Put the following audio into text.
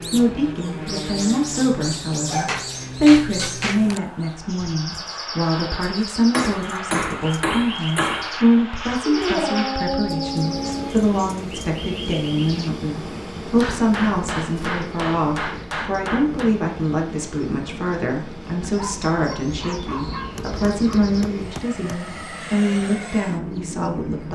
Lord Aiken had been more sober, however, than Chris when they met next morning, while the party of summer boarders at the old farmhouse were in a pleasant bustle of preparation for the long-expected day in the mountain. Hope Some House isn't very far off, for I don't believe I can lug this brute much farther. I'm so starved and shaky. A pleasant murmur reached his ear, and when he looked down, he saw what looked